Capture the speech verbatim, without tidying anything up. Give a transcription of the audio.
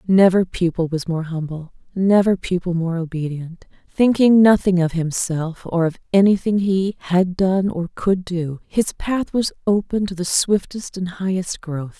Never pupil was more humble, never pupil more obedient. Thinking nothing of himself or of anything he had done or could do, his path was open to the swiftest and highest growth.